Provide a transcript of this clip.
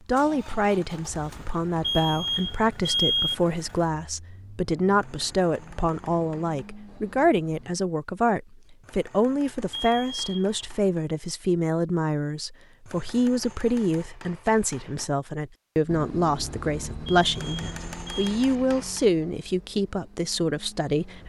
Dolly prided himself upon that bow and practiced it before his glass, but did not bestow it upon all alike, regarding it as a work of art, fit only for the fairest and most favoured of his female admirers, for he was a pretty youth and fancied himself in it. You have not lost the grace of blushing yet, but you will soon if you keep up this sort of study,